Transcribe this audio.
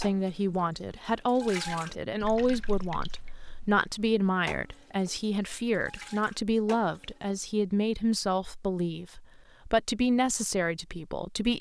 thing that he wanted, had always wanted, and always would want. Not to be admired, as he had feared, not to be loved, as he had made himself believe, but to be necessary to people, to be